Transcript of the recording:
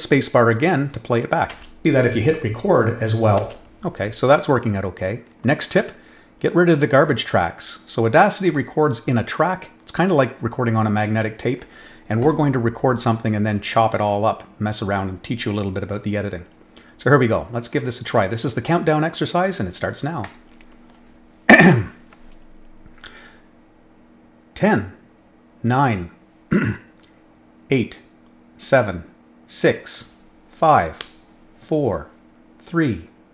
spacebar again to play it back. See that if you hit record as well. Okay, so that's working out okay. Next tip, get rid of the garbage tracks. So Audacity records in a track. It's kind of like recording on a magnetic tape, and we're going to record something and then chop it all up, mess around, and teach you a little bit about the editing. So here we go. Let's give this a try. This is the countdown exercise, and it starts now. 10, 9, 8, 7, 6, 5, 4, 3,